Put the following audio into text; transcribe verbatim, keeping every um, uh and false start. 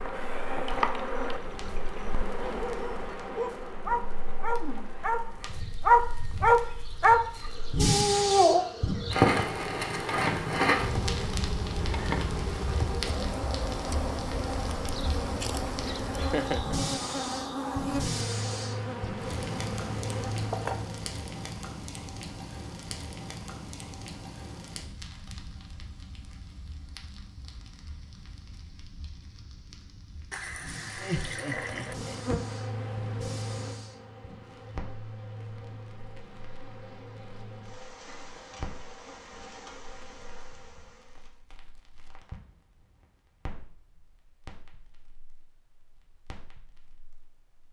(no speech)